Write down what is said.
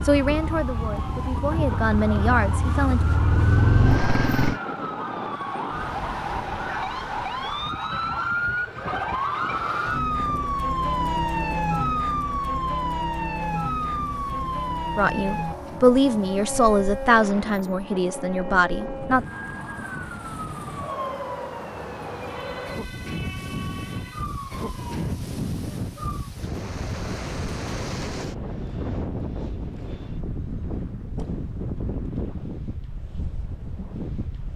So he ran toward the wood, but before he had gone many yards, he fell into... Brought you. Believe me, your soul is 1,000 times more hideous than your body. Not...